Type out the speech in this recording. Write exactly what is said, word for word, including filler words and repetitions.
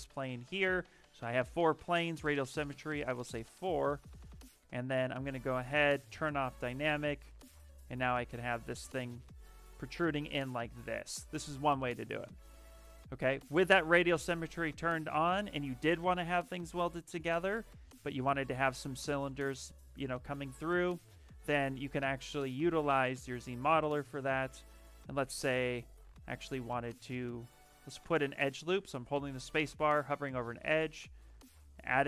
plane here. So I have four planes, radial symmetry. I will say four. And then I'm going to go ahead, turn off dynamic. And now I can have this thing protruding in like this. This is one way to do it. Okay, with that radial symmetry turned on, and you did want to have things welded together, but you wanted to have some cylinders, you know, coming through, then you can actually utilize your Z modeler for that. And let's say I actually wanted to, let's put an edge loop. So I'm holding the space bar, hovering over an edge, add